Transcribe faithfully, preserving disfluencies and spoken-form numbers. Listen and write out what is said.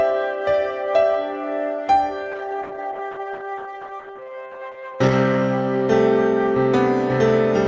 (no speech)